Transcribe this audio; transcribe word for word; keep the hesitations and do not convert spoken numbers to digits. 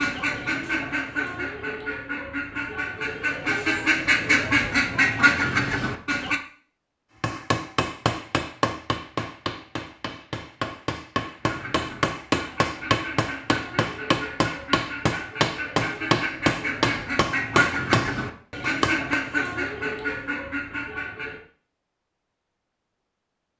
(no speech)